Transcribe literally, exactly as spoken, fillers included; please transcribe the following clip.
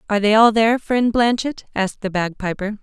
"Are they all there, friend Blanchett?" asked the bagpiper.